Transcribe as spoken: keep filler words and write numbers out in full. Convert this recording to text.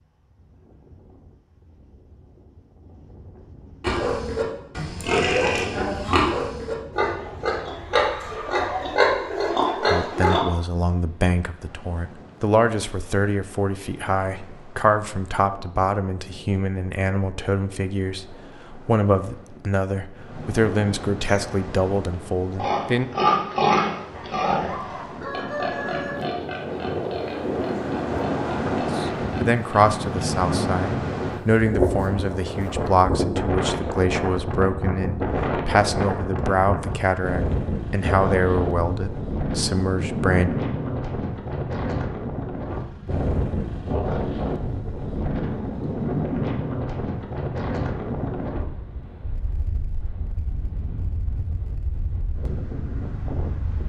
Along the bank of the torrent. The largest were thirty or forty feet high, carved from top to bottom into human and animal totem figures, one above another, with their limbs grotesquely doubled and folded. Then I then crossed to the south side, noting the forms of the huge blocks into which the glacier was broken in, passing over the brow of the cataract, and how they were welded. Submerged brain.